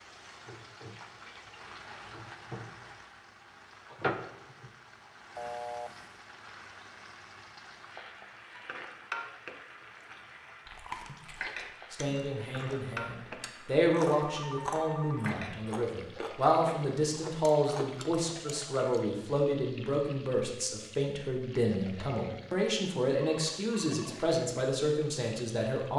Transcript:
Standing hand in hand, they were watching the calm moonlight on the river, while from the distant halls the boisterous revelry floated in broken bursts of faint-heard din and tumult. Preparation for it, and excuses its presence by the circumstances that her